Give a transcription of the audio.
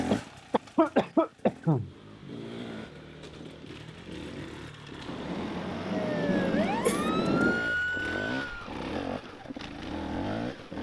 (no speech)